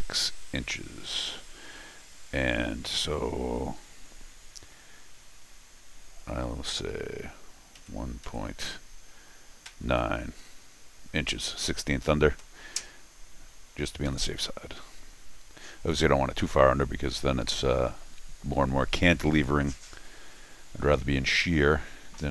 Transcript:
6 inches. And so I'll say 1.9 inches, 16th under, just to be on the safe side. Obviously I don't want it too far under because then it's more and more cantilevering. I'd rather be in shear